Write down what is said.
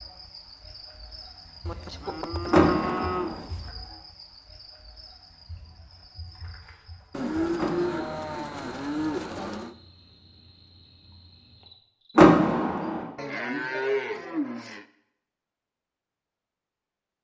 Machpo.